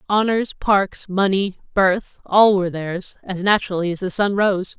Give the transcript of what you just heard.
Honors, parks, money, birth, all were theirs, as naturally as the sun rose.